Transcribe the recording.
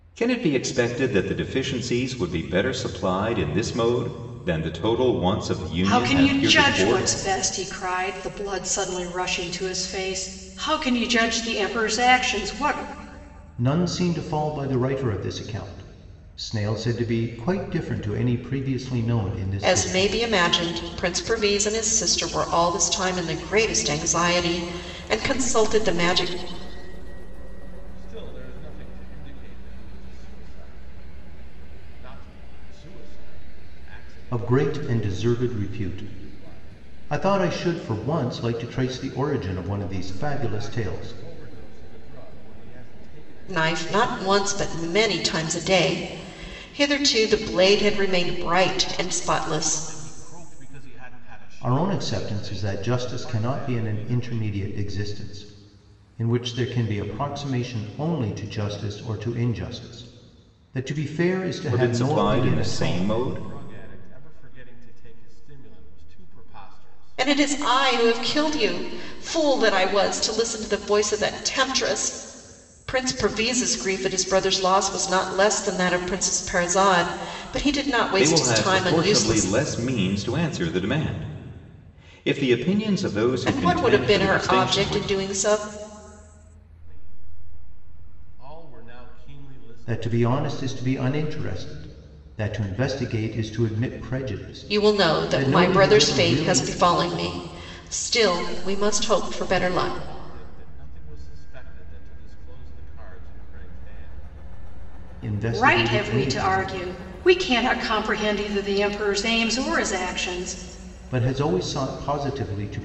Can it be expected that the deficiencies would be better supplied in this mode than the total wants of the Union have heretofore? How can you judge what's best? He cried, the blood suddenly rushing to his face. How can you judge the Emperor's actions? None seemed to fall by the writer of this account. Snail said to be quite different to any previously known in this As may be imagined, Prince Perviz and his sister were all this time in the greatest anxiety, and consulted the magic. Still, there is nothing to indicate that it was a suicide. Not suicide. Accident. Of great and deserved repute. I thought I should for once like to trace the origin of one of these fabulous tales. Knife not once but many times a day. Hitherto the blade had remained bright and spotless. Our own acceptance is that justice cannot be in an intermediate existence, in which there can be approximation only to justice or to injustice. That to be fair is to have no applied in the same mode. And it is I who have killed you. Fool that I was to listen to the voice of that temptress. Prince Perviz's grief at his brother's loss was not less than that of Princess Parizade, but he did not waste his time on useless... They will have proportionally less means to answer the demand. If the opinions of those who... And what would have been her object in doing so? That to be honest is to be uninterested. That to investigate is to admit prejudice. You will know that my brother's fate has befallen me. Still, we must hope for better luck. Right have we to argue. We cannot comprehend either the Emperor's aims or his actions. But has always sought positively to